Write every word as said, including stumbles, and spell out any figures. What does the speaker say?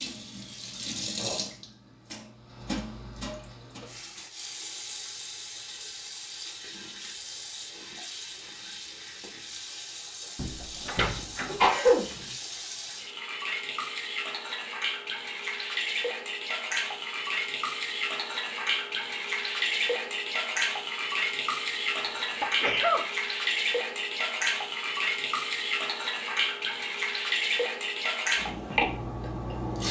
(no speech)